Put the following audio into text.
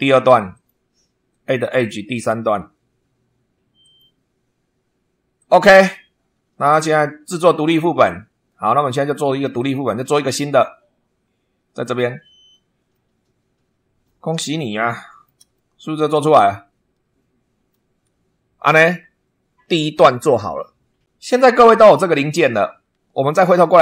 第二段 A 的 edge 第3段。OK， 那现在制作独立副本。好，那我们现在就做一个独立副本，就做一个新的，在这边。恭喜你啊，是不是做出来了？啊呢，第1段做好了。现在各位都有这个零件了，我们再回头过来。